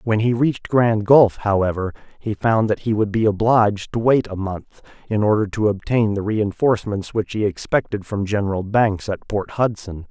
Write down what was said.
When he reached Grand Gulf, however, he found that he would be obliged to wait a month in order to obtain the reinforcements which he expected from General Banks at Port Hudson.